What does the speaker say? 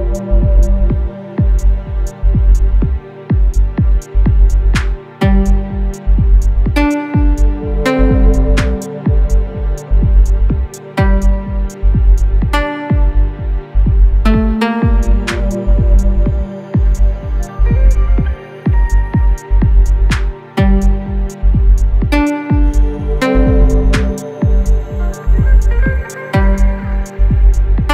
(no speech)